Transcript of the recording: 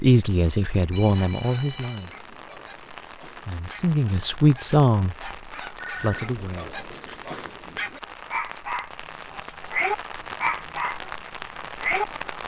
easily as if he had worn them all his life, and singing a sweet song, fluttered away.